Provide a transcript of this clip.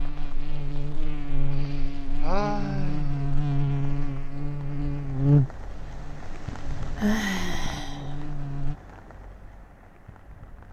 (no speech)